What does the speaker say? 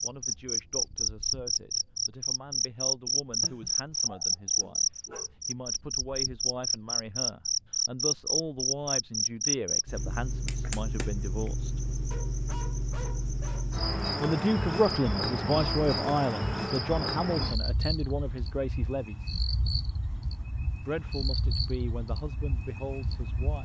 one of the Jewish doctors asserted that if a man beheld a woman who was handsomer than his wife, he might put away his wife and marry her, and thus all the wives in Judea, except the handsomest, might have been divorced. When the Duke of Rutland was Viceroy of Ireland, Sir John Hamilton attended one of His Grace's levees. Dreadful must it be when the husband beholds his wife